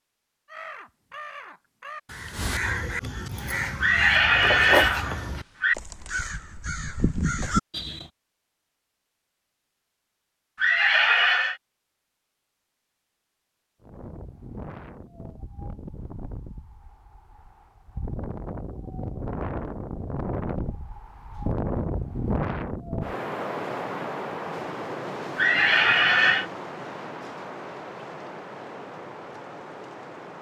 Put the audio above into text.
(no speech)